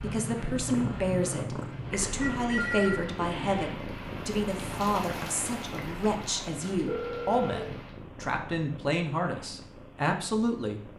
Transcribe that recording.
because the person who bears it is too highly favored by heaven to be the father of such a wretch as you. All men, trapped in plain harness. Absolutely.